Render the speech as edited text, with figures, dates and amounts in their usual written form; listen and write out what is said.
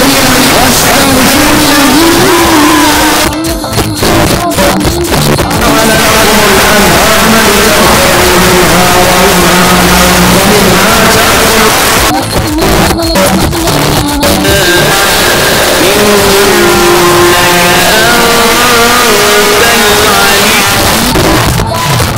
(no speech)